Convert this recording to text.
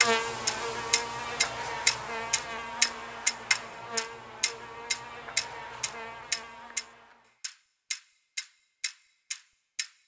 (no speech)